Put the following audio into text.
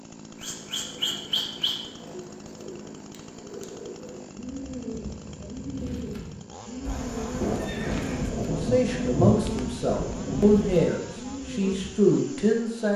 Amongst themselves, old hairs, she strewed 10